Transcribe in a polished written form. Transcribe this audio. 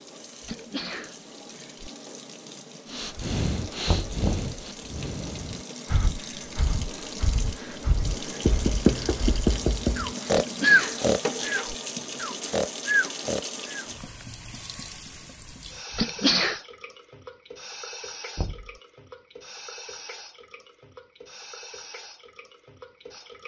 (no speech)